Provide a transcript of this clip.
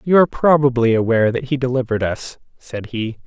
"You are probably aware that he delivered us," said he.